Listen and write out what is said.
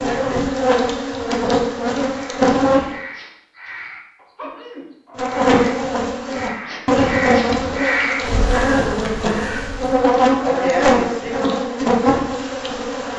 (no speech)